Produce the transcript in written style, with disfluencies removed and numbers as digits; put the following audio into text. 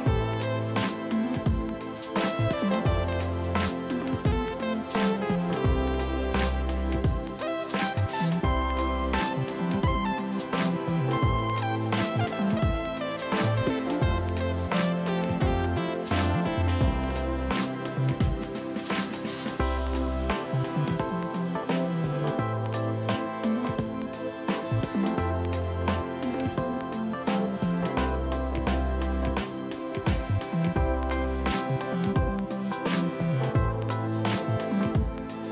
(no speech)